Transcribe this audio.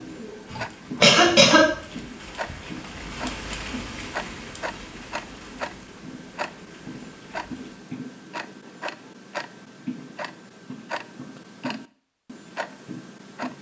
(no speech)